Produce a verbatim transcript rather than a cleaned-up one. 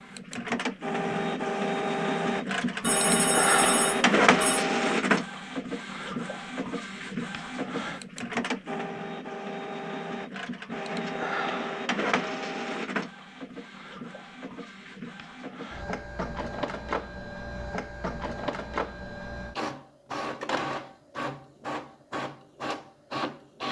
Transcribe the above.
(no speech)